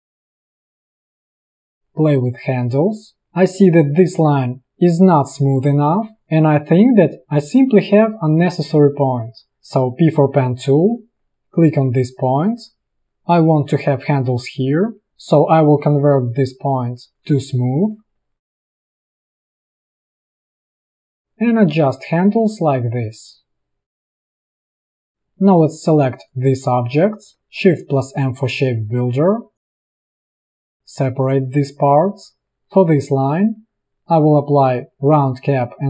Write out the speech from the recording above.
Play with handles. I see that this line is not smooth enough, and I think that I simply have unnecessary points. So P4 pen tool, click on these points. I want to have handles here, so I will convert these points to smooth and adjust handles like this. Now let's select these objects, Shift+M for Shape Builder, separate these parts. For this line, I will apply round cap and